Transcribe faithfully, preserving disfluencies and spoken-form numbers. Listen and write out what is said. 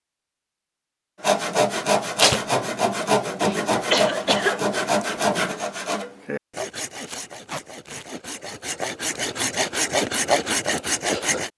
(no speech)